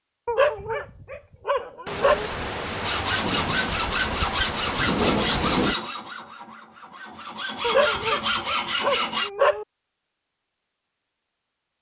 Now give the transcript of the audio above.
(no speech)